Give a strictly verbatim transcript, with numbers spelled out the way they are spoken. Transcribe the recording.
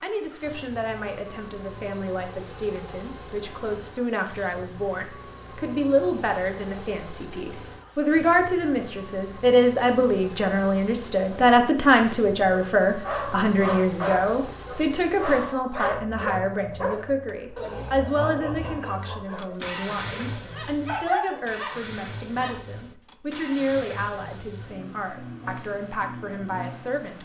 Any description that I might attempt of the family life at Steventon, which closed soon after I was born, could be little better than a fancy piece. With regard to the mistresses, it is, I believe, generally understood that at the time to which I refer, a hundred years ago, they took a personal part in the higher branches of cookery, as well as in the concoction of home-made wines, and distilling of herbs for domestic medicines, which are nearly allied to the same art. Actor unpacked for him by a servant